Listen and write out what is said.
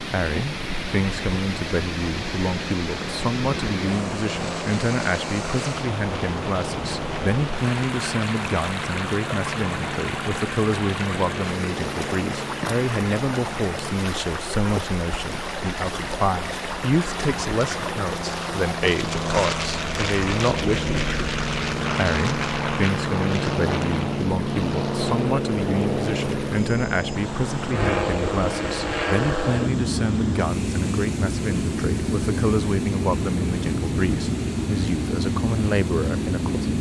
Harry, things coming into better view, the Longfield looked, swung more to the viewing position, and Lieutenant Ashby presently handed him the glasses. Then he plainly discerned the guns and a great massive infantry, with the colours waving above them in a gentle breeze. Harry had never before seen them show so much emotion and outed pride. Youth takes less account than age of arts, and they do not wish to. Harry, things coming into better view, the Longfield looked, swung more to the viewing position, and Lieutenant Ashby presently handed him the glasses. Then he plainly discerned the guns and a great massive infantry, with the colours waving above them in the gentle breeze. His youth as a common labourer in a cotton